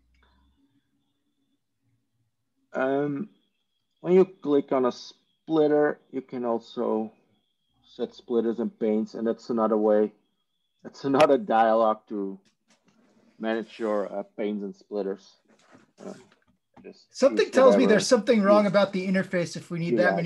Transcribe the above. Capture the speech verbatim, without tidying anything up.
Um, when you click on a splitter, you can also set splitters and paints, and that's another way. That's another dialog to manage your uh, paints and splitters. Uh, just something tells me there's something wrong about the interface if we need that many